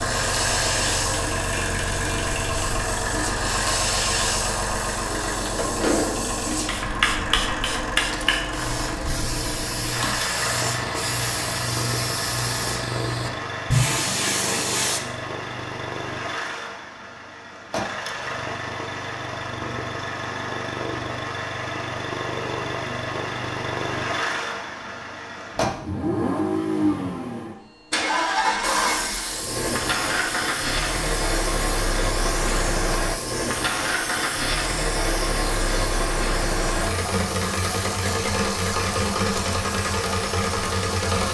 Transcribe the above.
(no speech)